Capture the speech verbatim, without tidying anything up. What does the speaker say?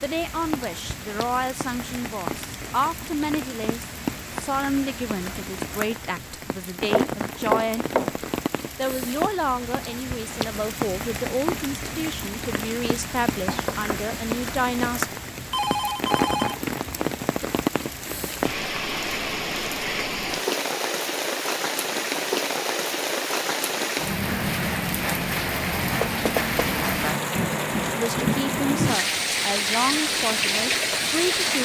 The day on which the royal sanction was, after many delays, solemnly given to this great act was a day of joy and hope. There was no longer any reasonable hope that the old constitution could be re-established under a new dynasty. Was to keep himself as long as possible free to choose